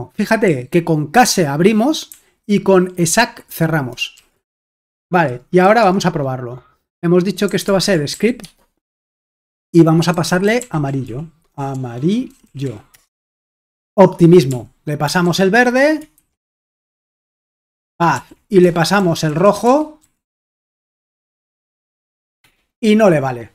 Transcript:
Fíjate que con case abrimos y con exact cerramos. Vale, y ahora vamos a probarlo. Hemos dicho que esto va a ser script y vamos a pasarle amarillo. Amarillo. Optimismo. Le pasamos el verde. Paz. Y le pasamos el rojo. Y no le vale.